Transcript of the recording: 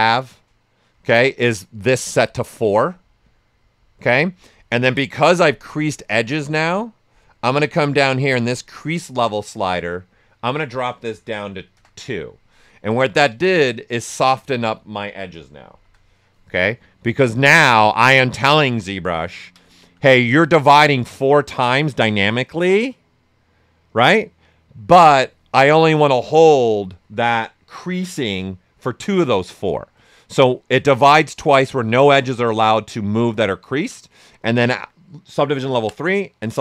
have, okay, is this set to 4, okay? And then because I've creased edges now, I'm going to come down here in this crease level slider. I'm going to drop this down to 2. And what that did is soften up my edges now, okay? Because now I am telling ZBrush, hey, you're dividing 4 times dynamically, right? But I only want to hold that creasing for 2 of those 4. So it divides twice where no edges are allowed to move that are creased. And then subdivision level 3 and